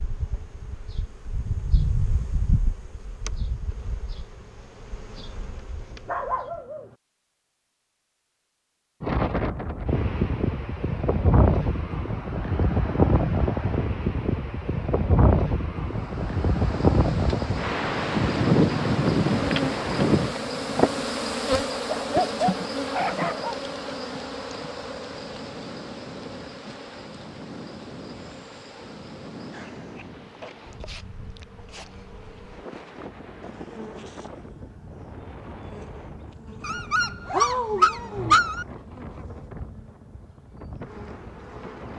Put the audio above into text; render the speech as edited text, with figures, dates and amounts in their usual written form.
(no speech)